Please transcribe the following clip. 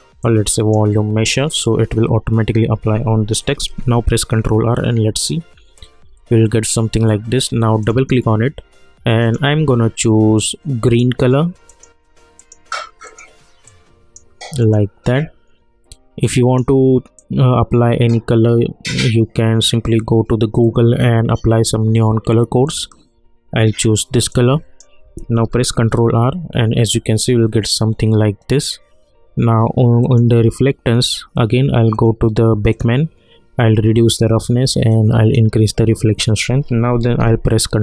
or let's say volume measure, so it will automatically apply on this text. Now press Ctrl R and let's see, we'll get something like this. Now double click on it and I'm gonna choose green color like that. If you want to apply any color, you can simply go to the Google and apply some neon color codes. I'll choose this color. Now press Ctrl R and as you can see, we'll get something like this. Now on the reflectance, again I'll go to the Beckman, I'll reduce the roughness and I'll increase the reflection strength. Now then I'll press Ctrl